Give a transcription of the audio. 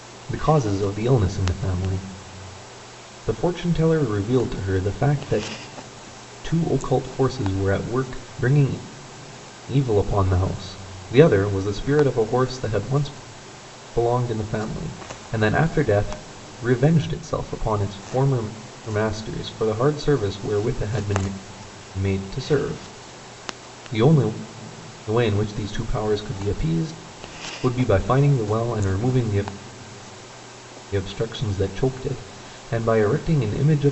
the causes of the illness in the family. The fortune-teller revealed to her the fact that 2 occult forces were at work bringing evil upon the house. The other was the spirit of a horse that had once belonged in the family, and that after death revenged itself upon its former masters for the hard service wherewith it had been made to serve. The only way in which these 2 powers could be appeased would be by finding the well and removing the obstructions that choked it, and by erecting an image of